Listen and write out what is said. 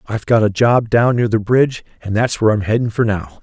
I've got a job down near the bridge, and that's where I'm heading for now.